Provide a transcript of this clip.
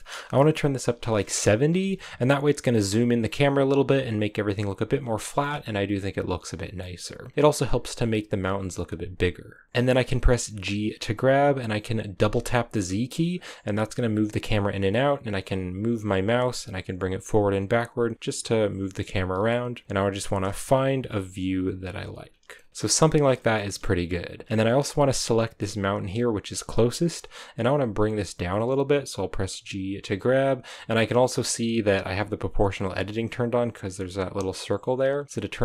I want to turn this up to like 70, and that way it's going to zoom in the camera a little bit and make everything look a bit more flat, and I do think it looks a bit nicer. It also helps to make the mountains look a bit bigger. And then I can press G to grab, and I can double tap the Z key, and that's going to move the camera in and out, and I can move my mouse and I can bring it forward and backward just to move the camera around. And I just want to find a view that I like. So something like that is pretty good. And then I also want to select this mountain here, which is closest, and I want to bring this down a little bit. So I'll press G to grab, and I can also see that I have the proportional editing turned on because there's that little circle there. So to turn